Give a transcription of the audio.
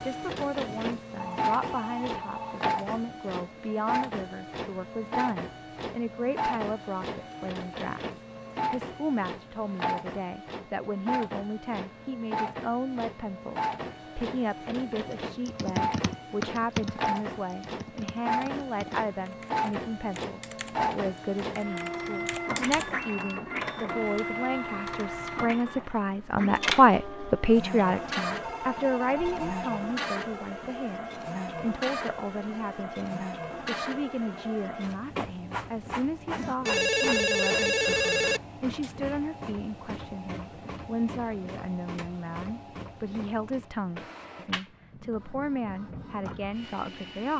Just before the warm sun dropped behind the tops of the walnut grove beyond the river, the work was done, and a great pile of rockets lay in the grass. His schoolmaster told me the other day that when he was only 10 he made his own lead pencils, picking up any bits of sheet lead which happened to come his way, and hammering the lead out of them and making pencils that were as good as any in school. The next evening the boys of Lancaster sprang a surprise on that quiet but patriotic town. After arriving at his home he showed his wife the ham, and told her all that had happened to him, but she began to jeer and laugh at him. As soon as he saw her he made a reverence for her, and she stood on her feet and questioned him. "Whence are you, unknown young man?" But he held his tongue till the poor man had again got a good way off.